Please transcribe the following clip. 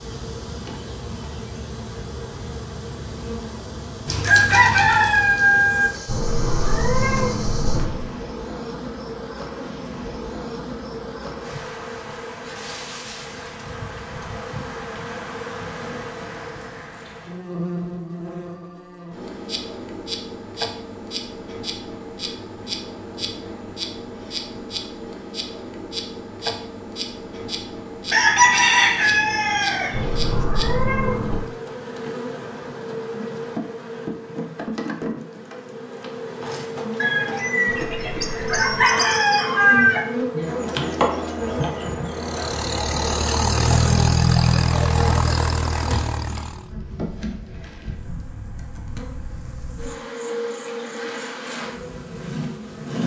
(no speech)